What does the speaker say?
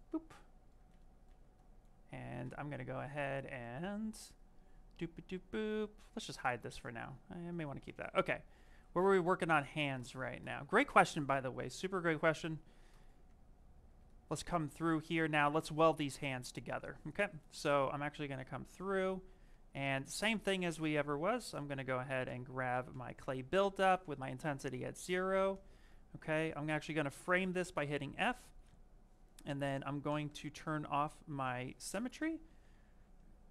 Boop. And I'm going to go ahead and doop-a-doop-boop. Let's just hide this for now. I may want to keep that. Okay. Where were we working on hands right now? Great question, by the way. Super great question. Let's come through here now. Let's weld these hands together. Okay. So I'm actually going to come through. And same thing as we ever was. I'm going to go ahead and grab my clay buildup with my intensity at 0. Okay. I'm actually going to frame this by hitting F. And then I'm going to turn off my symmetry.